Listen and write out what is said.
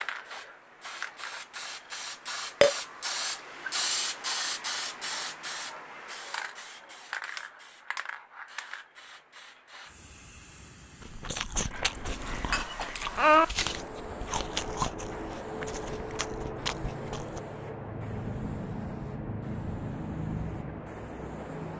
(no speech)